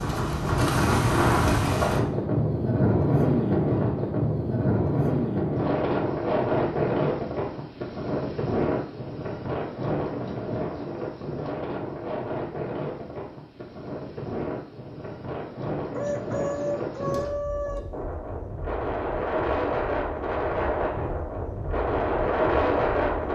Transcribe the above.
(no speech)